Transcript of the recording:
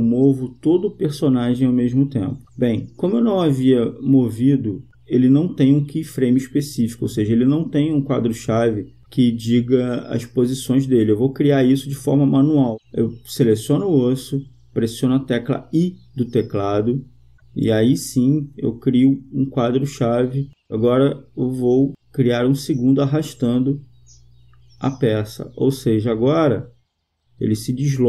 movo todo o personagem ao mesmo tempo. Bem, como eu não havia movido, ele não tem um keyframe específico, ou seja, ele não tem um quadro-chave que diga as posições dele. Eu vou criar isso de forma manual. Eu seleciono o osso, pressiono a tecla I do teclado e aí sim eu crio um quadro-chave. Agora eu vou criar um segundo arrastando a peça, ou seja, agora ele se desloca